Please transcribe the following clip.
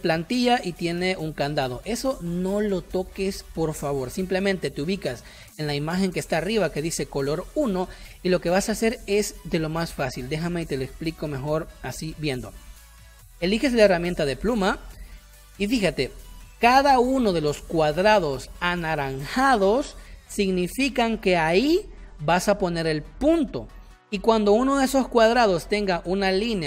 plantilla y tiene un candado. Eso no lo toques, por favor. Simplemente te ubicas en la imagen que está arriba que dice color 1 y lo que vas a hacer es de lo más fácil. Déjame y te lo explico mejor así viendo. Eliges la herramienta de pluma y fíjate, cada uno de los cuadrados anaranjados significan que ahí vas a poner el punto. Y cuando uno de esos cuadrados tenga una línea